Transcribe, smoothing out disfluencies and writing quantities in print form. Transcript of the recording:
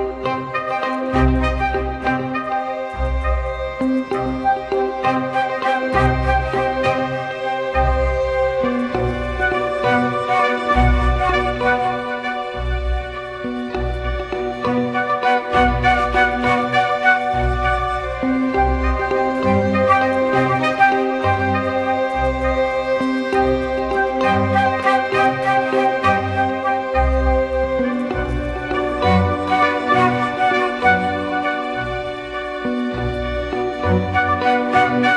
(no speech)